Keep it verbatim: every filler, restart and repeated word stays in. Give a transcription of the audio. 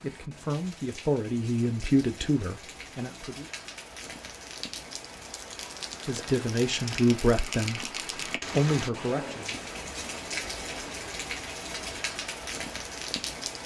It confirmed the authority he imputed to her, and it produced. His divination drew breath then. Only her correction.